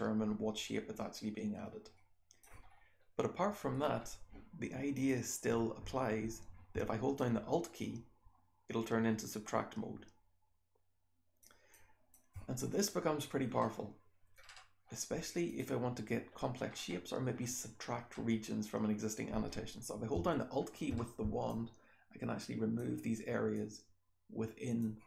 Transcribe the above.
determine what shape is actually being added. But apart from that, the idea still applies that if I hold down the Alt key, it'll turn into subtract mode. And so this becomes pretty powerful, especially if I want to get complex shapes or maybe subtract regions from an existing annotation. So if I hold down the Alt key with the wand, I can actually remove these areas within